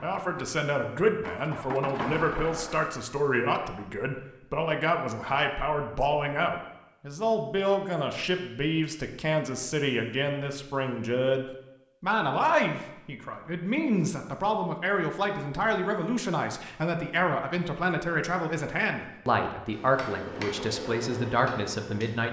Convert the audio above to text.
I offered to send out a good man, for when old Liverpill starts a story it ought to be good, but all I got was a high-powered bawling out. Is old Bill gonna ship beeves to Kansas City again this spring, Judd? Man alive, he cried. It means that the problem of aerial flight is entirely revolutionized, and that the era of interplanetary travel is at hand. Light of the arc lamp which displaces the darkness of the midnight